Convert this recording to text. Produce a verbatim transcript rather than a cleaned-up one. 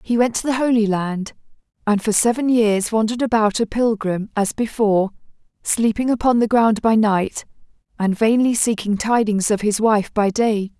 He went to the Holy Land, and for seven years wandered about a pilgrim as before, sleeping upon the ground by night, and vainly seeking tidings of his wife by day.